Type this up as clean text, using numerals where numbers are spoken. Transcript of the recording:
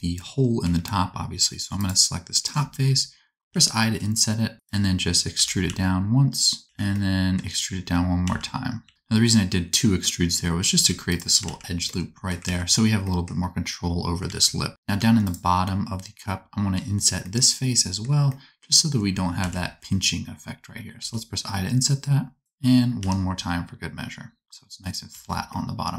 the hole in the top, obviously. So I'm going to select this top face, press I to inset it, and then just extrude it down once, and then extrude it down one more time. Now the reason I did 2 extrudes there was just to create this little edge loop right there, so we have a little bit more control over this lip. Now down in the bottom of the cup, I'm going to inset this face as well, just so that we don't have that pinching effect right here. So let's press I to inset that, and one more time for good measure. So it's nice and flat on the bottom.